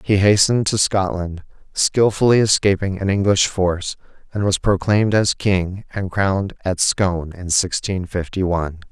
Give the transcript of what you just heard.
He hastened to Scotland, skillfully escaping an English force, and was proclaimed as king and crowned at Scone in 1651.